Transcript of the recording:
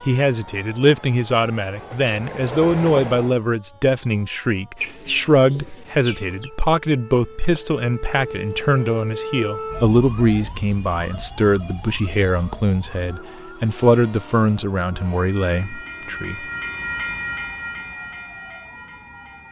He hesitated, lifting his automatic. Then, as though annoyed by Leverett's deafening shriek, shrugged, hesitated, pocketed both pistol and packet, and turned on his heel. A little breeze came by and stirred the bushy hair on Clune's head, and fluttered the ferns around him where he lay, tree.